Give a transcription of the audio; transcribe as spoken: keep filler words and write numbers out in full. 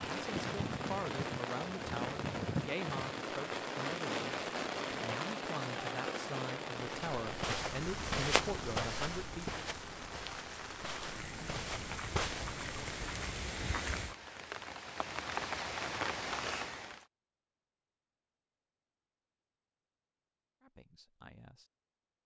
As he swung farther around the tower, Gahan approached another one. Now he climbed to that side of the tower which ended in a courtyard a hundred feet trappings? I asked.